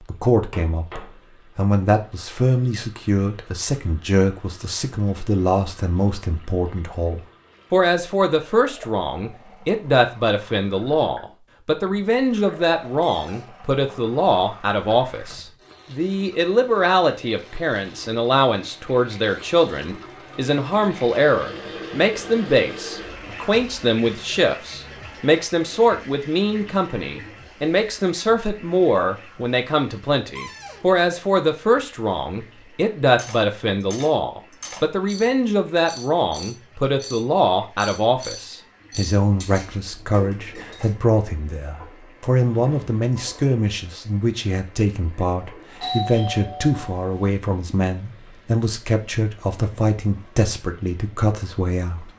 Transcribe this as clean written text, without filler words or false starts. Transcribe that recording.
The cord came up, and when that was firmly secured, a second jerk was the signal for the last and most important hole. For as for the first wrong, it doth but offend the law, but the revenge of that wrong putteth the law out of office. The illiberality of parents in allowance towards their children is an harmful error, makes them base, acquaints them with shifts, makes them sort with mean company, and makes them surfeit more when they come to plenty. For as for the first wrong, it doth but offend the law, but the revenge of that wrong putteth the law out of office. His own reckless courage had brought him there, for in one of the many skirmishes in which he had taken part, he ventured too far away from his men, and was captured after fighting desperately to cut his way out.